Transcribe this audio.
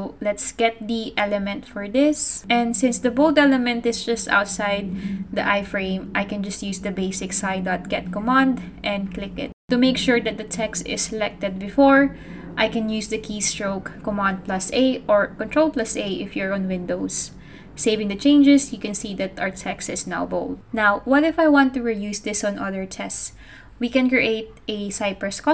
Let's get the element for this. And since the bold element is just outside the iframe, I can just use the basic sci.get command and click it. To make sure that the text is selected before, I can use the keystroke Command+A or Control+A if you're on Windows. Saving the changes, you can see that our text is now bold. Now, what if I want to reuse this on other tests? We can create a Cypress